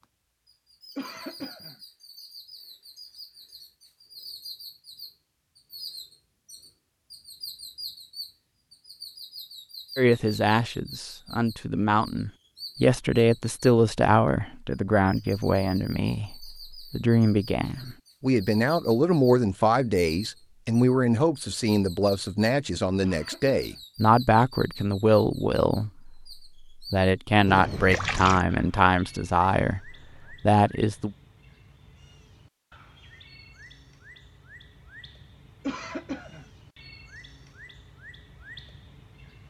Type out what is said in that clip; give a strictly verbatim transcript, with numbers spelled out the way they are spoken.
Carrieth his ashes unto the mountain. Yesterday at the stillest hour did the ground give way under me. The dream began. We had been out a little more than five days, and we were in hopes of seeing the bluffs of Natchez on the next day. Not backward can the will will, that it cannot break time and time's desire. That is the...